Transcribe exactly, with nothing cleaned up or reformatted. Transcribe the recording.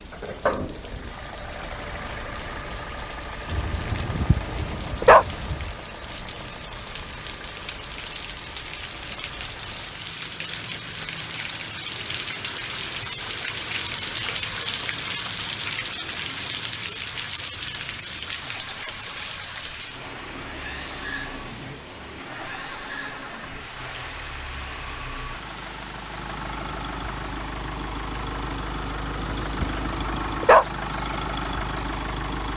(no speech)